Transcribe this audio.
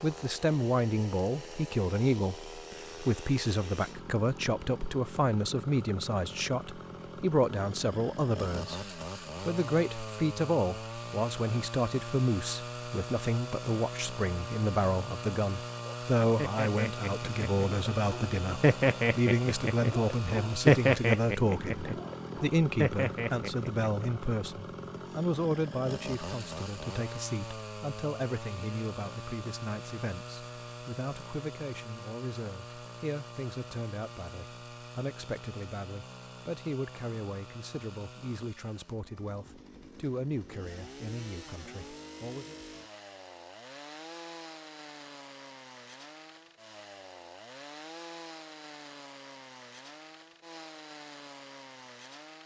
With the stem winding bow, he killed an eagle. With pieces of the back cover chopped up to a fineness of medium-sized shot, he brought down several other birds. But the great feat of all was when he started for moose, with nothing but the watch spring in the barrel of the gun. Though I went out to give orders about the dinner, leaving Mr. Glenthorpe and him sitting together talking. The innkeeper answered the bell in person, and was ordered by the chief constable to take a seat and tell everything he knew about the previous night's events, without equivocation or reserve. Here things had turned out badly, unexpectedly badly, but he would carry away considerable, easily transported wealth to a new career in a new country. Or was it?